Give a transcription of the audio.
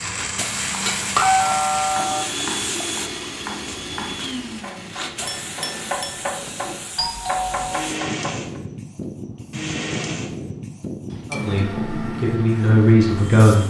Giving me no reason for going.